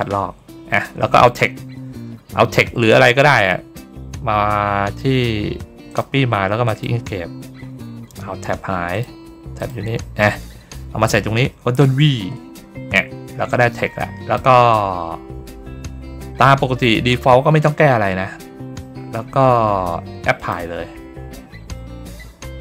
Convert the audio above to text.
คัดลอกแล้วก็เอา text หรืออะไรก็ได้มาที่ copy มาแล้วก็มาที่ Inkscape เอาแท็บหายแท็บอยู่นี่เอามาใส่ตรงนี้ Ctrl V แล้วก็ได้ text แล้วก็ตามปกติ default ก็ไม่ต้องแก้อะไรนะแล้วก็ apply เลย